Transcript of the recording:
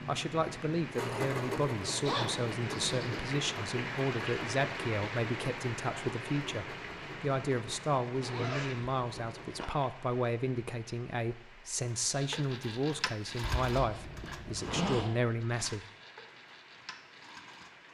I should like to believe that the heavenly bodies sort themselves into certain positions in order that Zadkiel may be kept in touch with the future. The idea of a star whizzing a million miles out of its path by way of indicating a sensational divorce case in high life is extraordinarily massive.